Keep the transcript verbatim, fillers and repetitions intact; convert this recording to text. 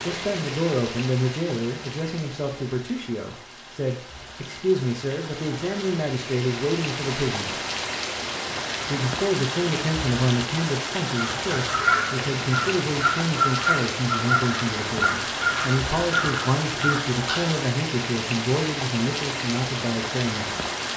Just then the door opened and the jailer, addressing himself to Bertuccio, said, "Excuse me, sir, but the examining magistrate is waiting for the prisoner." He bestowed the same attention upon the candid Ponti's horse, which had considerably changed in color since his entrance into the prison, and he polished his varnished boots with a corner of a handkerchief embroidered with initials surmounted by a coronet.